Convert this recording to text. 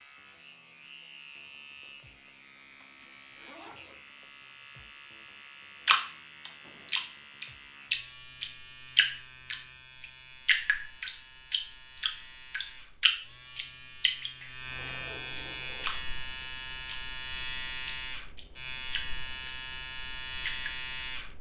(no speech)